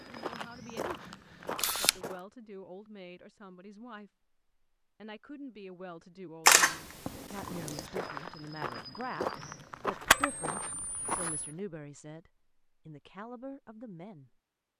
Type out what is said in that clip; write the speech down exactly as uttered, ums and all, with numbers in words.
how to be anything except a well-to-do old maid or somebody's wife. And I couldn't be a well-to-do old maid. Katniss was different in the matter of graft, but different, so Mister Newberry said, in the caliber of the men.